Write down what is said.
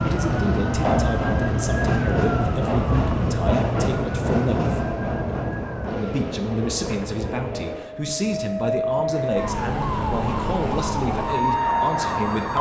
It is indeed a tactile comprehensive narrative of everything in time taken at full length. On the beach among the recipients of his bounty, who seized him by the arms and legs and, while he called lustily for aid, answered him with